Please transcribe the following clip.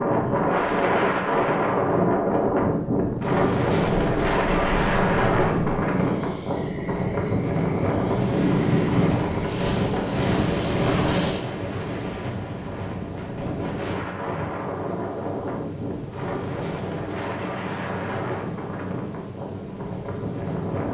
(no speech)